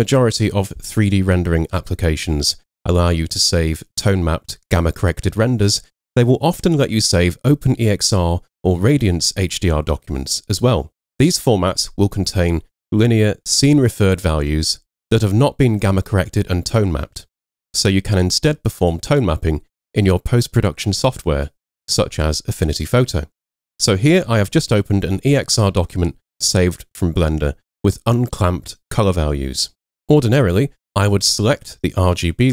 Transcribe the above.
Majority of 3D rendering applications allow you to save tone-mapped, gamma-corrected renders. They will often let you save OpenEXR or Radiance HDR documents as well. These formats will contain linear scene-referred values that have not been gamma-corrected and tone-mapped, so you can instead perform tone mapping in your post-production software, such as Affinity Photo. So here I have just opened an EXR document saved from Blender with unclamped color values. Ordinarily, I would select the RGB